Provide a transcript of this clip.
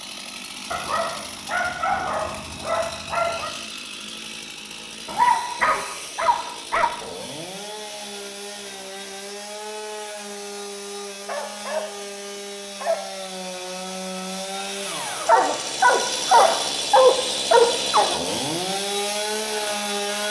(no speech)